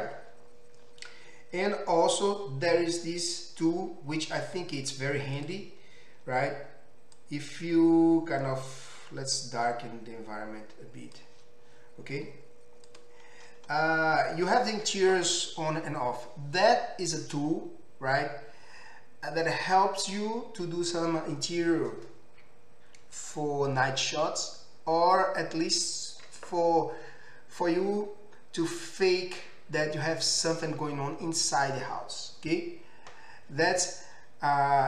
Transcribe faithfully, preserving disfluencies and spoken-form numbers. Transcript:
And also there is this tool which I think it's very handy, right? If you kind of, let's darken the environment a bit, okay? Uh, you have the interiors on and off. That is a tool, right, that helps you to do some interior for night shots, or at least for for you to fake that you have something going on inside the house. Okay, that's uh,